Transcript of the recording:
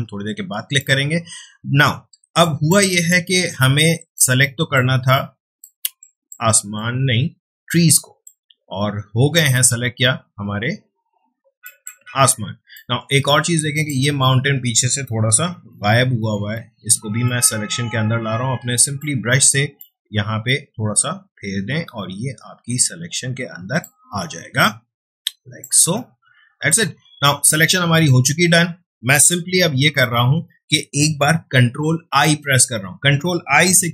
थोड़ी देर के बाद क्लिक करेंगे। नाउ अब हुआ यह है कि हमें सेलेक्ट तो करना था आसमान नहीं ट्रीज को, और हो गए हैं सेलेक्ट क्या हमारे आसमान। नाउ एक और चीज देखें कि ये माउंटेन पीछे से थोड़ा सा गायब हुआ है, इसको भी मैं सिलेक्शन के अंदर ला रहा हूं अपने सिंपली ब्रश से, यहाँ पे थोड़ा सा फेर दें और ये आपकी सिलेक्शन के अंदर आ जाएगा like so. That's it. Now selection हमारी हो चुकी डन। मैं सिंपली अब ये कर रहा हूं कि एक बार कंट्रोल आई प्रेस कर रहा हूं। कंट्रोल आई से